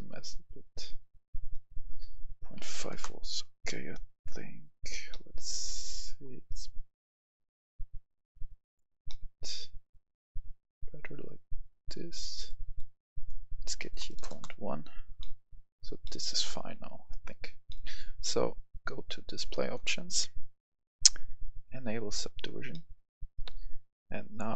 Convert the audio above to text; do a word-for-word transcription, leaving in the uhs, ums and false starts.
method, but zero point five was okay, I think. Let's see, it's better like this. Let's get here zero point one. So this is fine now, I think. So go to display options, enable subdivision, and now